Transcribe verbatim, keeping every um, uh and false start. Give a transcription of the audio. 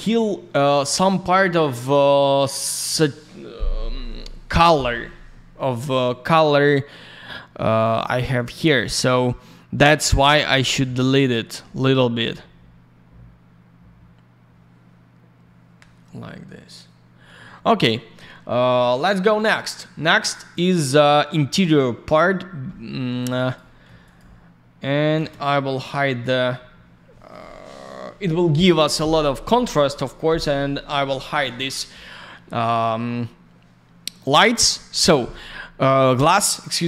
kill uh, some part of uh, um, color of uh, color uh, I have here, so that's why I should delete it a little bit like this. Okay, uh, let's go next. Next is uh, interior part, mm, uh, and I will hide the it will give us a lot of contrast, of course, and I will hide these um, lights. So uh, glass, excuse